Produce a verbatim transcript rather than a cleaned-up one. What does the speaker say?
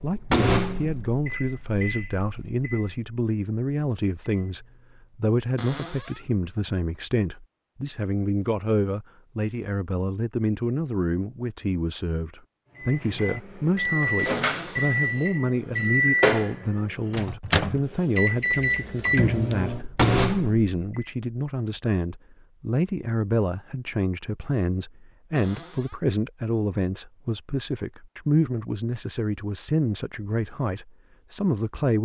Like me, he had gone through the phase of doubt and inability to believe in the reality of things, though it had not affected him to the same extent. This having been got over, Lady Arabella led them into another room where tea was served. "Thank you, sir, most heartily, but I have more money at immediate call than I shall want." For Nathaniel had come to the conclusion that, for some reason which he did not understand, Lady Arabella had changed her plans, and, for the present at all events, was pacific. If movement was necessary to ascend such a great height, some of the clay